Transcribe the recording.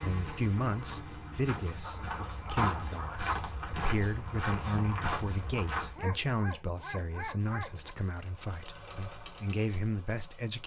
In a few months, Vitiges, king of the Goths, appeared with an army before the gates and challenged Belisarius and Narses to come out and fight, and gave him the best education